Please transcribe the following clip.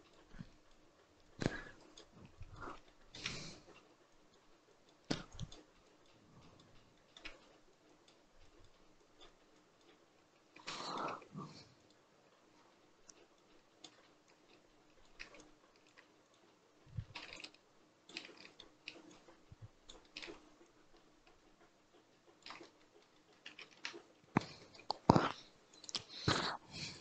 (no speech)